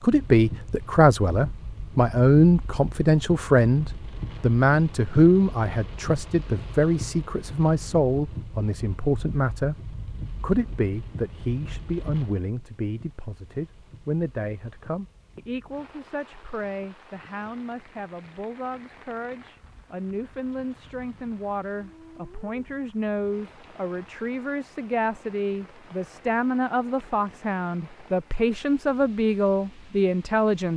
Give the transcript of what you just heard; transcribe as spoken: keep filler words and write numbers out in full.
Could it be that Crasweller, my own confidential friend, the man to whom I had trusted the very secrets of my soul on this important matter, could it be that he should be unwilling to be deposited when the day had come? Equal to such prey, the hound must have a bulldog's courage, a Newfoundland's strength and water, a pointer's nose, a retriever's sagacity, the stamina of the foxhound, the patience of a beagle, the intelligence